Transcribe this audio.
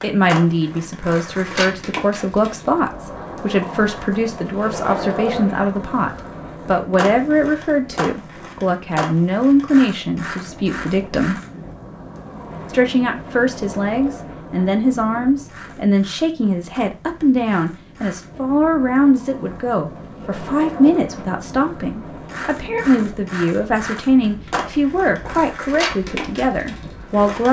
It might indeed be supposed to refer to the course of Gluck's thoughts, which had first produced the dwarf's observations out of the pot, but whatever it referred to, Gluck had no inclination to dispute the dictum. Stretching out first his legs, and then his arms, and then shaking his head up and down, and as far round as it would go, for 5 minutes without stopping, apparently with the view of ascertaining if he were quite correctly put together, while Gluck